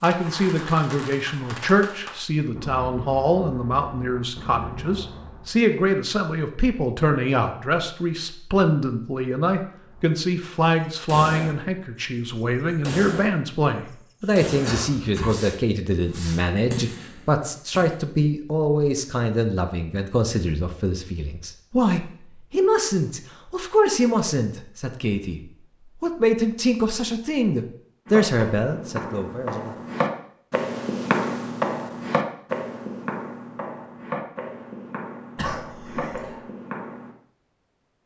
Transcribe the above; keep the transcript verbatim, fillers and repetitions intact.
I can see the Congregational Church, see the town hall and the mountaineers' cottages, see a great assembly of people turning out, dressed resplendently, and I can see flags flying and handkerchiefs waving and hear bands playing. But I think the secret was that Katie didn't manage, but tried to be always kind and loving and considerate of Phil's feelings. "Why, he mustn't! Of course he mustn't!" said Katie. "What made him think of such a thing?" "There's her bell," said Clover.